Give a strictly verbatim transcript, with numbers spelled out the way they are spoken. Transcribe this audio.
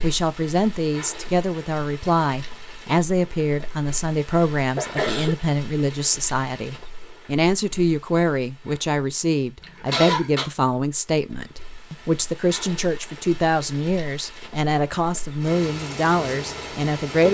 We shall present these, together with our reply, as they appeared on the Sunday programs of the Independent Religious Society. In answer to your query, which I received, I beg to give the following statement, which the Christian church for two thousand years, and at a cost of millions of dollars, and at the greatest